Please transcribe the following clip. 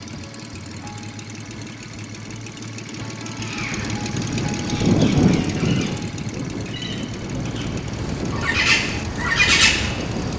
(no speech)